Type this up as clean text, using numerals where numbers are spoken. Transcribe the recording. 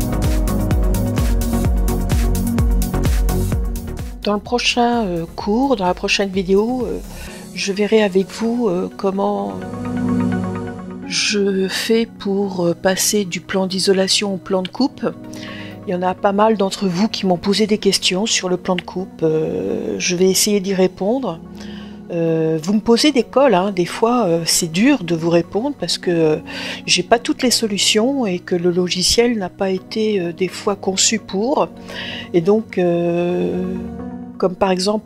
Dans le prochain cours, dans la prochaine vidéo, je verrai avec vous comment je fais pour passer du plan d'isolation au plan de coupe. Il y en a pas mal d'entre vous qui m'ont posé des questions sur le plan de coupe. Je vais essayer d'y répondre. Vous me posez des cols, hein. Des fois c'est dur de vous répondre parce que j'ai pas toutes les solutions et que le logiciel n'a pas été des fois conçu pour. Et donc, comme par exemple